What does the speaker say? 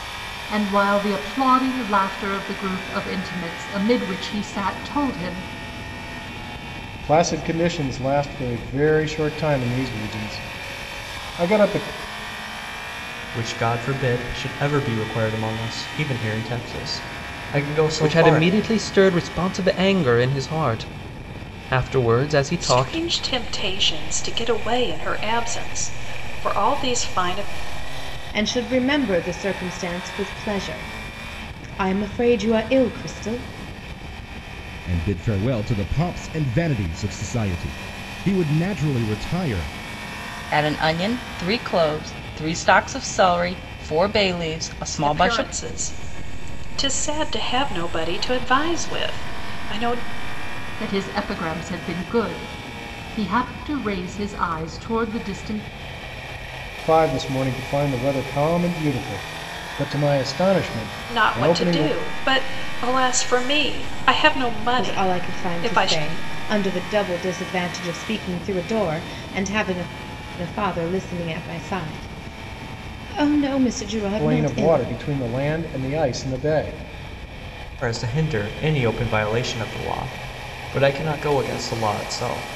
And while the applauding laughter of the group of intimates amid which he sat told him, "Placid conditions last for a very short time in these regions. I got up a..." Which God forbid should ever be required among us, even here in Texas. I can go so which far. Had immediately stirred responsive anger in his heart. Afterwards, as he talked, strange temptations to get away in her absence, for all these fine... and should remember the circumstance with pleasure. I am afraid you are ill, Crystal. And bid farewell to the pomps and vanities of society. He would naturally retire. Add an onion, 3 cloves, 3 stalks of celery, 4 bay leaves, a small bunch of... 'Tis sad to have nobody to advise with. I know that his epigrams had been good. He happened to raise his eyes toward the distant... 5 this morning to find the weather calm and beautiful. But to my astonishment... Not what to do, but alas for me, I have no money. Was all I could find to say, under the double disadvantage of speaking through a door and having a father listening at my side. Oh no, Mr. Gerard, lane of water between the land and the ice in the bay. Or as to hinder any open violation of the law. But I cannot go against the law itself.